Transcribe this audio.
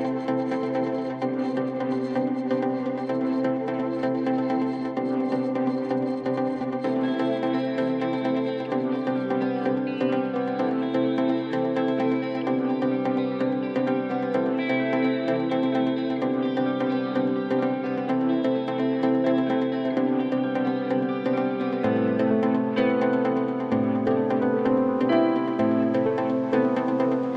(no speech)